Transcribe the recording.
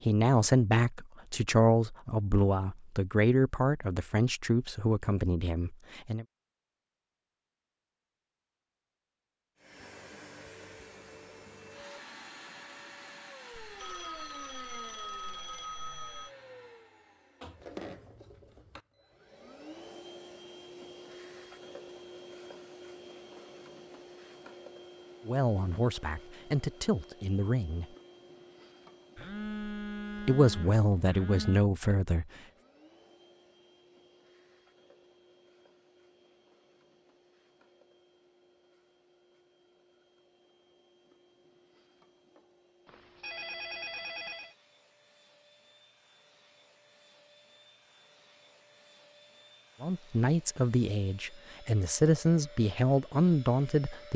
He now sent back to Charles of Blois the greater part of the French troops who accompanied him, and well on horseback, and to tilt in the ring. It was well that it was no further. Knights of the age, and the citizens beheld undaunted